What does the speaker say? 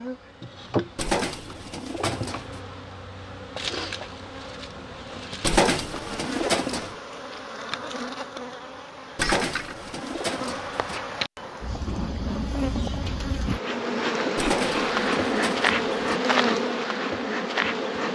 (no speech)